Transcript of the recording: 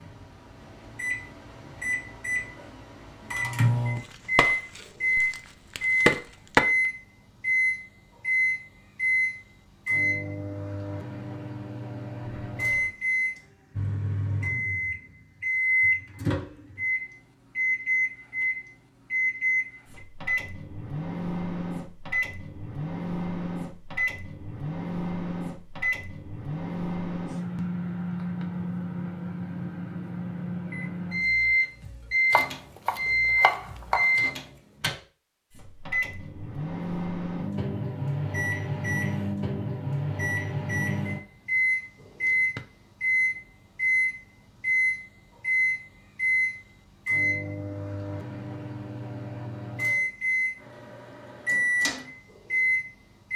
(no speech)